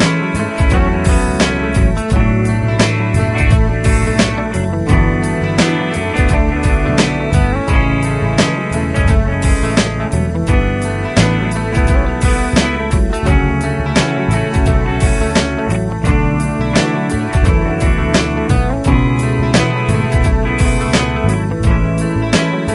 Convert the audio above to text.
(no speech)